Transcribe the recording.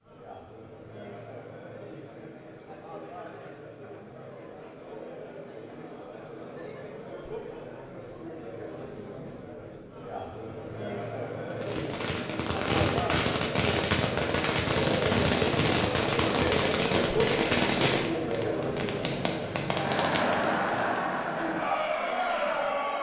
(no speech)